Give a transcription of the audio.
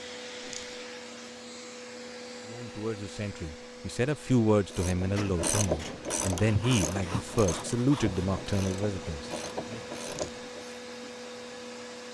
Towards the sentry, he said a few words to him in a low tone, and then he, like the first, saluted the nocturnal visitors.